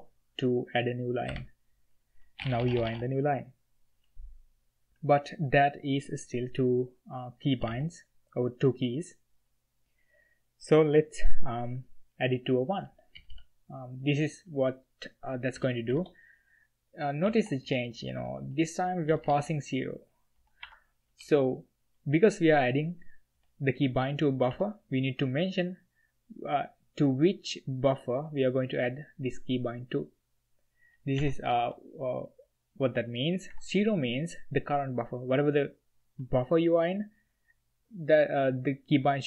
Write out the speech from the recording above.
to add a new line. Now you are in the new line. But that is still 2 key binds or 2 keys. So let's add it to a 1. This is what that's going to do. Notice the change, this time we are passing 0. So because we are adding the key bind to a buffer, we need to mention to which buffer we are going to add this key bind to. This is what that means. 0 means the current buffer. Whatever the buffer you are in, the key bind